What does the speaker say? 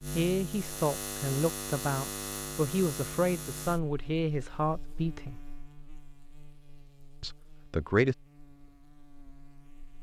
Here he stopped and looked about, for he was afraid the sun would hear his heart beating. The greatest